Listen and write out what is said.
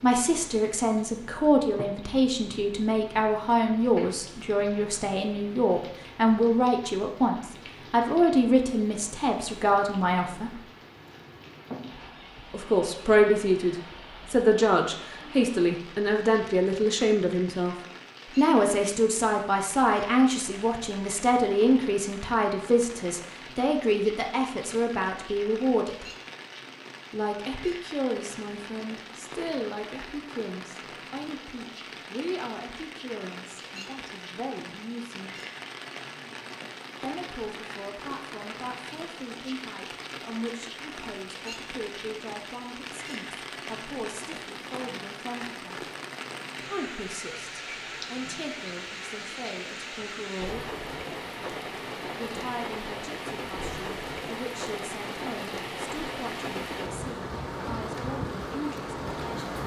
My sister extends a cordial invitation to you to make our home yours during your stay in New York, and will write you at once. I've already written Miss Tebbs regarding my offer. Of course, pray be seated, said the judge, hastily, and evidently a little ashamed of himself. Now, as they stood side by side, anxiously watching the steadily increasing tide of visitors, they agreed that their efforts were about to be rewarded. Like Epicurus, my friend, still like Epicurus. I repeat, we are Epicureans, and that is very amusing. Then a pause before a platform about 4 feet in height, on which reposed what appeared to be a gigantic sphinx, her paws stiffly folded in front of her. I persist. Integral, as they say, is procureur. Retired in her gypsy costume, for which she had sent home, stood watching for the scene, eyes glowing with interest and pleasure.